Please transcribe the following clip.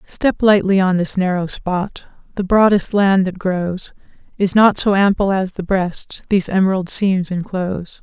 Step lightly on this narrow spot, the broadest land that grows, is not so ample as the breast these emerald seams enclose.